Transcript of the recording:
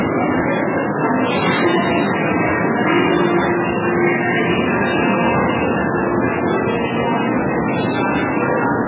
(no speech)